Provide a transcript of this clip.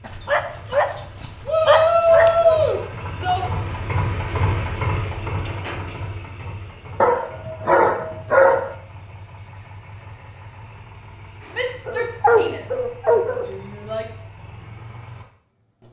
Mr. Penis, do you like